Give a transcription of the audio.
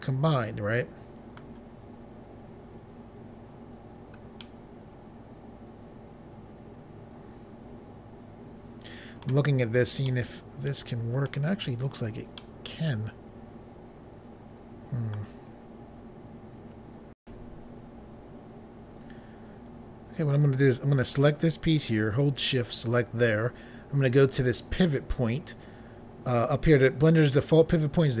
combined, right? I'm looking at this, seeing if this can work, and actually it looks like it can. Okay, what I'm going to do is I'm going to select this piece here, hold shift, select there. I'm going to go to this pivot point. Up here, the Blender's default pivot point is